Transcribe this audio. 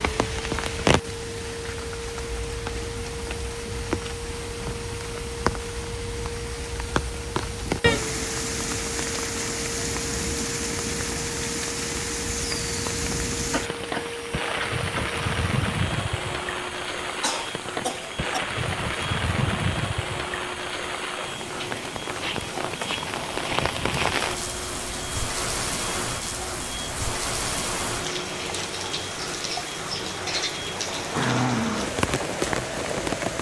(no speech)